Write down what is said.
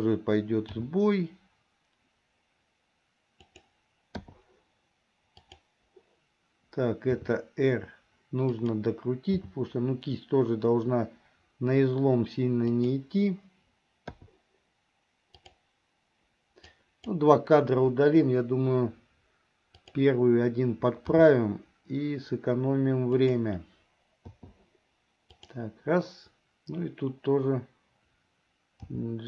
Пойдет сбой. Так, это R нужно докрутить, потому что кисть тоже должна на излом сильно не идти. 2 кадра удалим, я думаю, первый один подправим и сэкономим время. Так, раз. И тут тоже